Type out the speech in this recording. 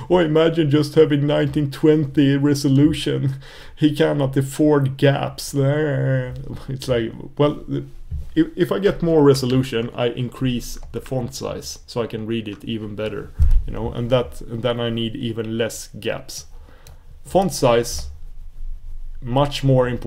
Or imagine just having 1920 resolution. He cannot afford gaps there. It's like, well, if I get more resolution, I increase the font size so I can read it even better, you know, and then I need even less gaps. Font size, much more important.